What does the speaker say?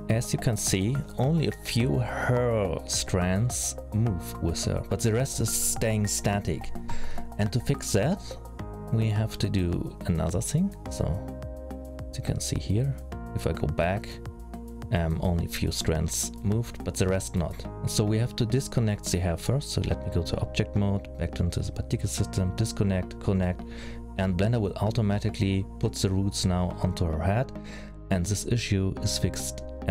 As you can see, only a few hair strands move with her, but the rest is staying static. And to fix that, we have to do another thing. So, as you can see here, if I go back, only a few strands moved, but the rest not. So we have to disconnect the hair first. So let me go to object mode, back into the particle system, disconnect, connect, and Blender will automatically put the roots now onto her head. And this issue is fixed